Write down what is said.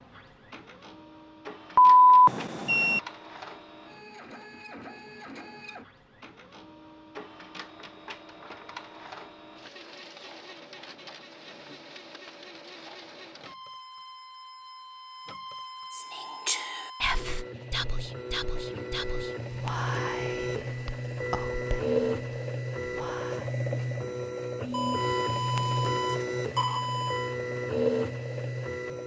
(no speech)